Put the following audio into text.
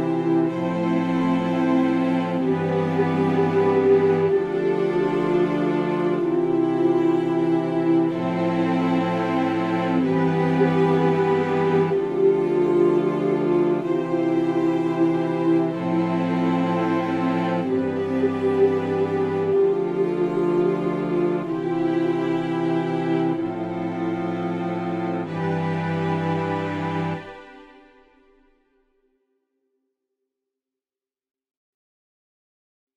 (no speech)